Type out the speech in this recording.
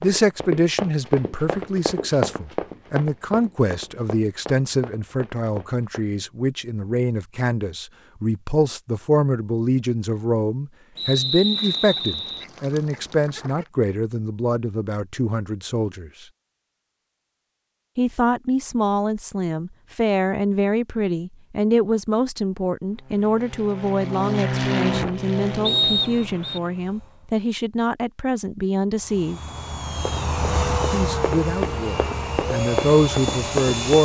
This expedition has been perfectly successful, and the conquest of the extensive and fertile countries which, in the reign of Candace, repulsed the formidable legions of Rome, has been effected at an expense not greater than the blood of about 200 soldiers. He thought me small and slim, fair and very pretty, and it was most important, in order to avoid long explanations and mental confusion for him, that he should not at present be undeceived. Peace without war, and that those who preferred war